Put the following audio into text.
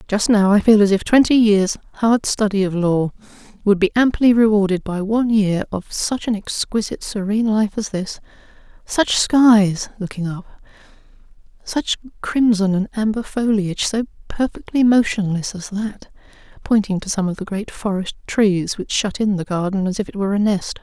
Just now I feel as if 20 years' hard study of law would be amply rewarded by 1 year of such an exquisite, serene life as this. Such skies looking up, such crimson and amber foliage, so perfectly motionless as that, pointing to some of the great forest trees which shut in the garden as if it were a nest.